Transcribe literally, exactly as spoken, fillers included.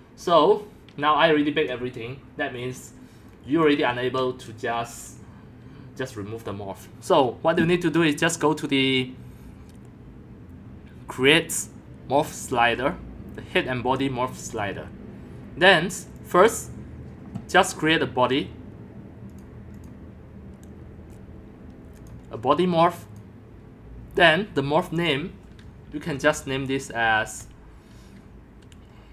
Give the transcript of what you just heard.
So now I already baked everything. That means you're already unable to just just remove the morph. So what you need to do is just go to the create morph slider, the head and body morph slider. Then first, just create a body, a body morph. Then the morph name, you can just name this as